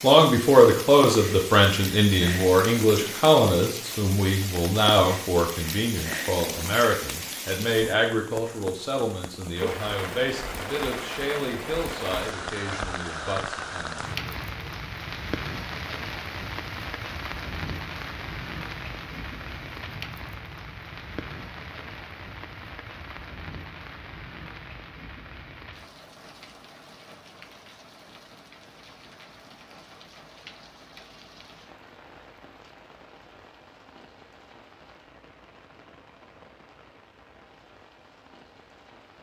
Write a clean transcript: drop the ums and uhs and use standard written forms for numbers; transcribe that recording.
Long before the close of the French and Indian War, English colonists, whom we will now, for convenience, call Americans, had made agricultural settlements in the Ohio Basin. A bit of shaly hillside occasionally abuts upon them.